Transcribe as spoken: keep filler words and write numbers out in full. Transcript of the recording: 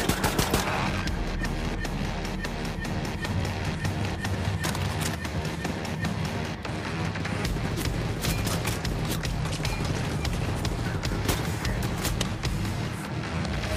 (no speech)